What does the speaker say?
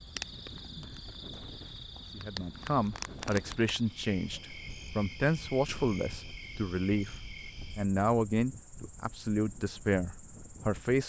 She had not come, her expression changed from tense watchfulness to relief, and now again to absolute despair. Her face